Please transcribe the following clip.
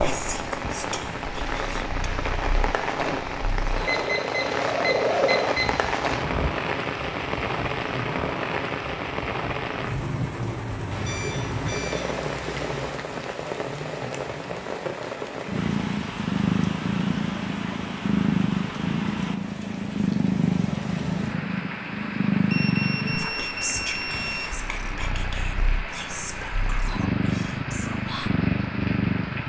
(no speech)